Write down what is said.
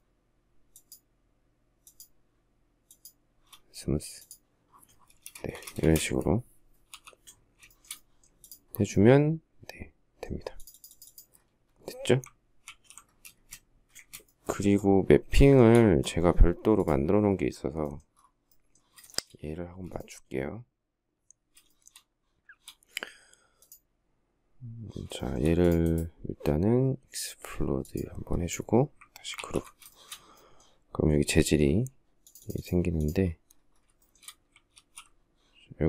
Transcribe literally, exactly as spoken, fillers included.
스무스. 네, 이런 식으로 해주면 네, 됩니다. 됐죠? 그리고 매핑을 제가 별도로 만들어 놓은 게 있어서 얘를 한번 맞출게요. 자, 얘를 일단은 익스플로드 한번 해주고 다시 그룹. 그럼 여기 재질이 생기는데